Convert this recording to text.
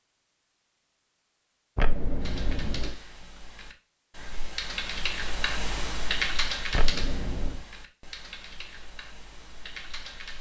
(no speech)